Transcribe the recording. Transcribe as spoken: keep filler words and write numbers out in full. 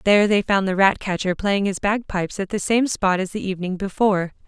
There they found the Ratcatcher playing his bagpipes at the same spot as the evening before.